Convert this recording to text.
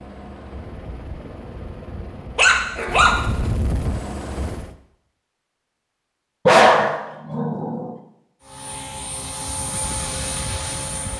(no speech)